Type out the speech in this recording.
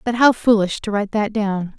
But how foolish to write that down.